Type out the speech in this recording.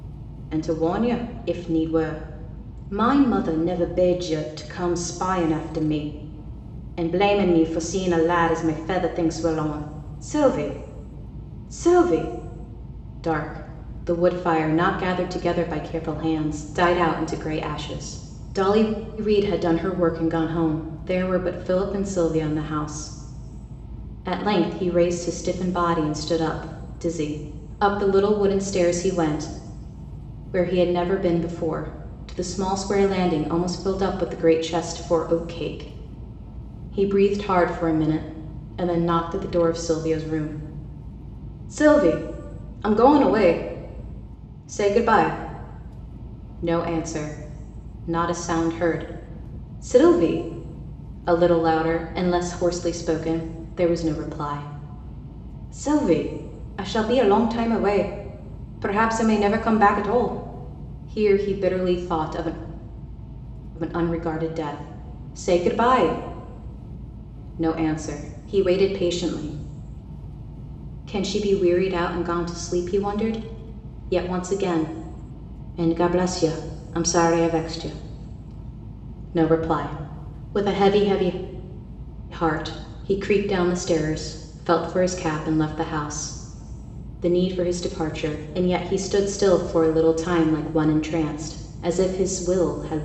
and to warn you, if need were. My mother never bade you to come spying after me, and blaming me for seeing a lad as my feather thinks well on. Sylvie! Sylvie! Dark. The wood fire, not gathered together by careful hands, died out into grey ashes. Dolly Reed had done her work and gone home. There were but Philip and Sylvia in the house. At length he raised his stiffened body and stood up, dizzy. Up the little wooden stairs he went, where he had never been before, to the small square landing almost filled up with the great chest for oat cake. He breathed hard for a minute, and then knocked at the door of Sylvia's room. "Sylvie, I'm going away. Say goodbye." No answer. Not a sound heard. "Sylvie!" A little louder and less hoarsely spoken. There was no reply. "Sylvie, I shall be a long time away. Perhaps I may never come back at all." Here he bitterly thought of an unregarded death. "Say goodbye." No answer. He waited patiently. Can she be wearied out and gone to sleep, he wondered? Yet once again, "And God bless you. I'm sorry I vexed you." No reply. With a heavy, heavy heart, he creaked down the stairs, felt for his cap, and left the house. The need for his departure, and yet he stood still for a little time like one entranced, as if his will had